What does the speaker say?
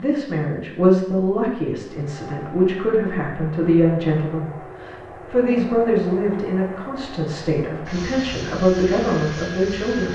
This marriage was the luckiest incident which could have happened to the young gentleman, for these brothers lived in a constant state of contention about the government of their children.